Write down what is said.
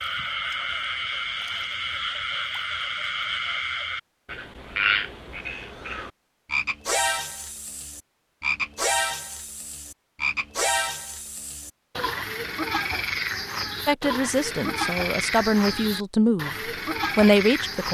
Expected resistance or a stubborn refusal to move. When they reached the